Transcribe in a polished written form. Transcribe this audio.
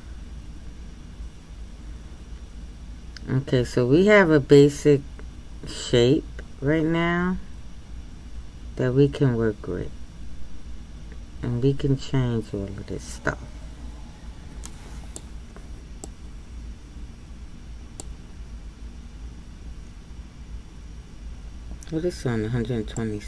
Okay, so we have a basic shape right now that we can work with. And we can change all of this stuff. Well, this on 126.